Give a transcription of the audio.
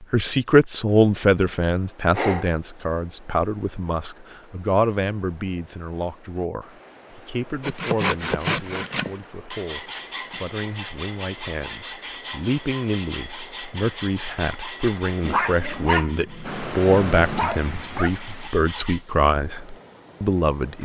Her secrets hold feather fans, tasseled dance cards, powdered with musk, a god of amber beads in her locked drawer. He capered before them down towards the 40-foot hole, fluttering his wing-like hands, leaping nimbly, Mercury's hat quivering in the fresh wind that bore back to him his brief bird-sweet cries. Beloved